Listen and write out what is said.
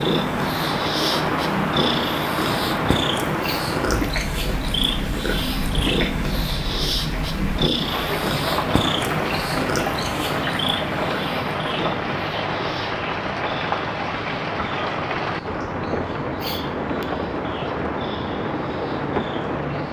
(no speech)